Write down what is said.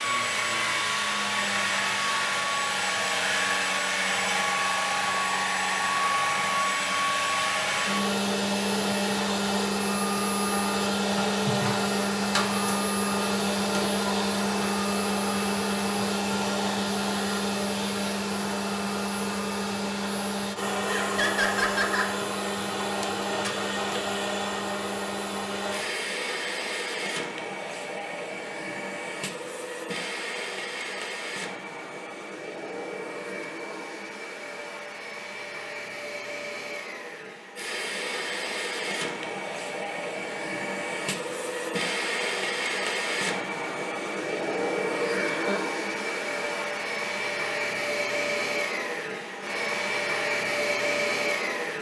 (no speech)